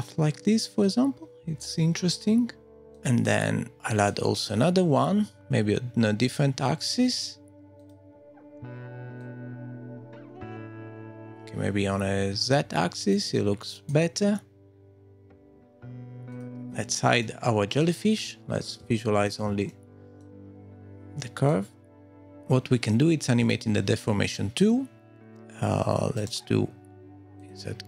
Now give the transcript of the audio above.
like this, for example. It's interesting. And then I'll add also another one, maybe on a different axis. Okay, maybe on a Z axis, it looks better. Let's hide our jellyfish. Let's visualize only the curve. What we can do is animate in the deformation tool. Let's do insert